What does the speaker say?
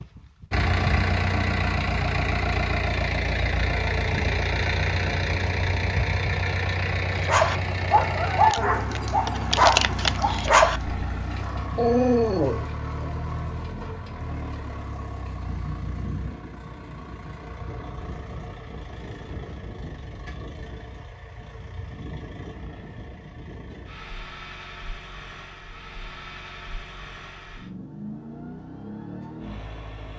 (no speech)